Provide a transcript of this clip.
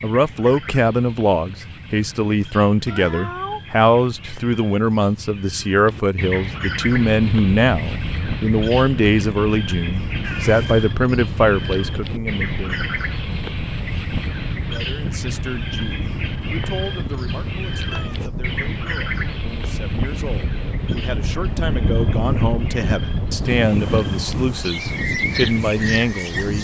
A rough log cabin of logs, hastily thrown together, housed through the winter months of the Sierra foothills the two men who now, in the warm days of early June, sat by the primitive fireplace cooking a midday meal. Brother and sister Julie were told of the remarkable experience of their little girl, only 7 years old, who had a short time ago gone home to heaven. Stand above the sluices, hidden by the angle where